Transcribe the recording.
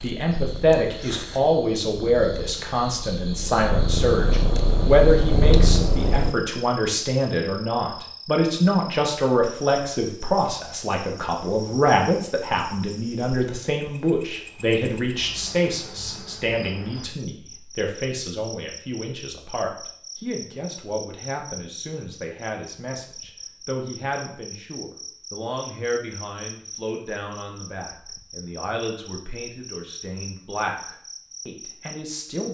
The empathetic is always aware of this constant and silent surge, whether he makes the effort to understand it or not. But it's not just a reflexive process like a couple of rabbits that happened to meet under the same bush. They had reached stasis, standing knee to knee, their faces only a few inches apart. He had guessed what would happen as soon as they had his message, though he hadn't been sure. The long hair behind flowed down on the back, and the eyelids were painted or stained black. And is still